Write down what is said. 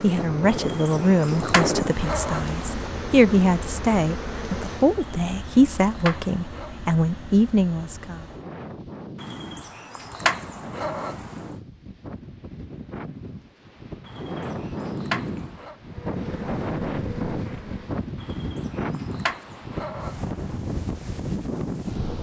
He had a wretched little room close to the pigsties. Here he had to stay, but the whole day he sat working, and when evening was come,